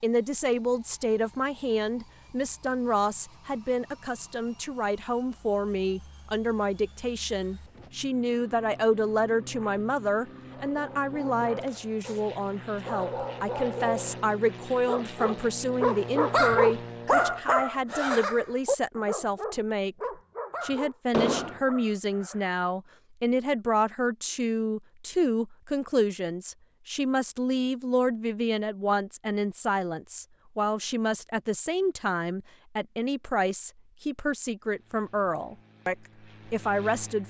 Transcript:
In the disabled state of my hand, Miss Dunross had been accustomed to write home for me, under my dictation. She knew that I owed a letter to my mother, and that I relied as usual on her help. I confess I recoiled from pursuing the inquiry which I had deliberately set myself to make. She had finished her musings now, and it had brought her to 2 conclusions. She must leave Lord Vivianne at once and in silence, while she must at the same time, at any price, keep her secret from Earle. If I rested